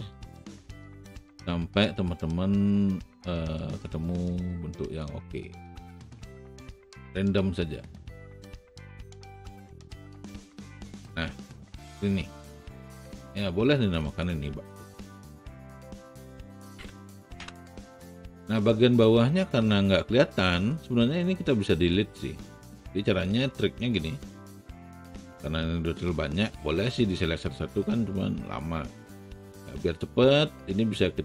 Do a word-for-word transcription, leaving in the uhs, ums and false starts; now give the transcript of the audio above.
sampai teman-teman uh, ketemu bentuk yang oke. Okay. Random saja. Nah, ini ya boleh dinamakan ini, Pak. Nah, bagian bawahnya karena nggak kelihatan, sebenarnya ini kita bisa delete sih. Jadi caranya, triknya gini, karena ini detail banyak, boleh sih di select satu kan, cuman lama. Nah, biar cepet, ini bisa kita